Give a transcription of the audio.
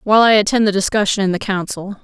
while I attend the discussion in the council.